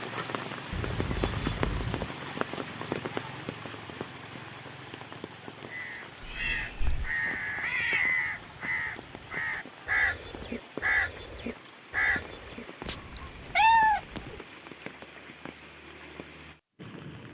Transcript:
(no speech)